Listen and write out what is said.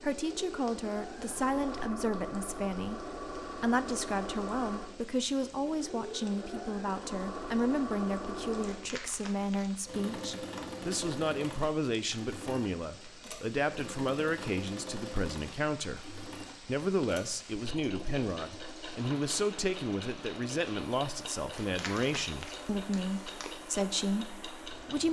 Her teacher called her the silent, observant Miss Fanny, and that described her well, because she was always watching the people about her and remembering their peculiar tricks of manner and speech. This was not improvisation but formula, adapted from other occasions to the present encounter. Nevertheless, it was new to Penrod, and he was so taken with it that resentment lost itself in admiration. "With me," said she. "Would you